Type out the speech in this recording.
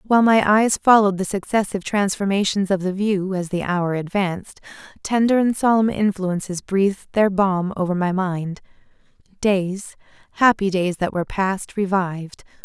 While my eyes followed the successive transformations of the view as the hour advanced, tender and solemn influences breathed their balm over my mind. Days, happy days that were past, revived,